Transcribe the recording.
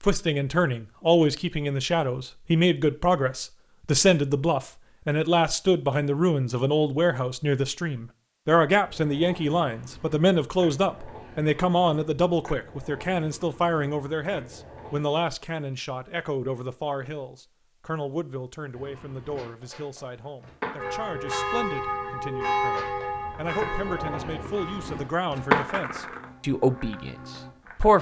twisting and turning, always keeping in the shadows. He made good progress, descended the bluff, and at last stood behind the ruins of an old warehouse near the stream. There are gaps in the Yankee lines, but the men have closed up, and they come on at the double quick with their cannon still firing over their heads. When the last cannon shot echoed over the far hills, Colonel Woodville turned away from the door of his hillside home. "Their charge is splendid," continued the colonel, "and I hope Pemberton has made full use of the ground for defense." To obedience.